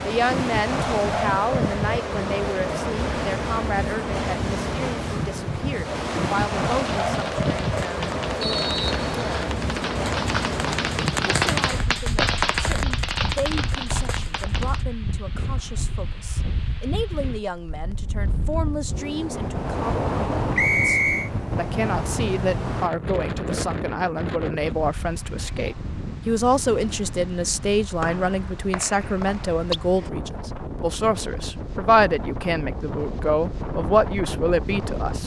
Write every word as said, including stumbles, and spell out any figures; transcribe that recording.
The young men told how, in the night when they were asleep, their comrade Irving had mysteriously disappeared, while the boat had sunk during the storm. Crystallized within them certain vague conceptions and brought them to a conscious focus, enabling the young men to turn formless dreams into concrete moments. I cannot see that our going to the sunken island would enable our friends to escape. He was also interested in a stage line running between Sacramento and the gold regions. Well, sorceress, provided you can make the boat go, of what use will it be to us?